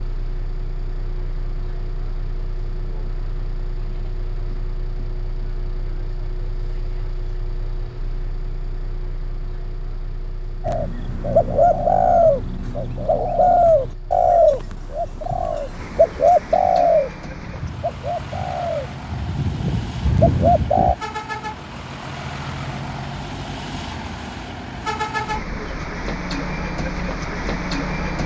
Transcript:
(no speech)